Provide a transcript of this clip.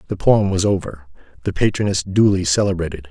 The poem was over. The patroness duly celebrated.